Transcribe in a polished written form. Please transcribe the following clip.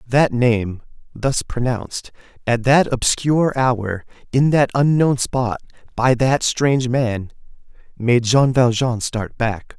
That name, thus pronounced, at that obscure hour, in that unknown spot, by that strange man, made Jean Valjean start back.